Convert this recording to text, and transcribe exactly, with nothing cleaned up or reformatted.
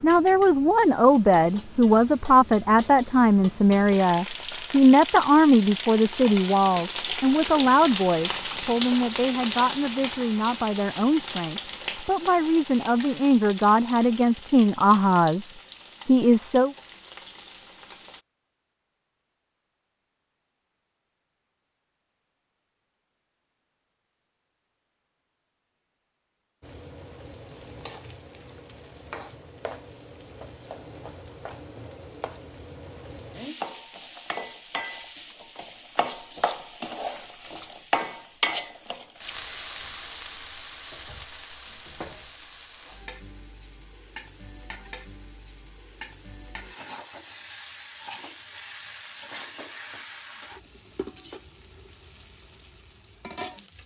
Now there was one Obed, who was a prophet at that time in Samaria. He met the army before the city walls, and with a loud voice told them that they had gotten the victory not by their own strength, but by reason of the anger God had against King Ahaz. He is so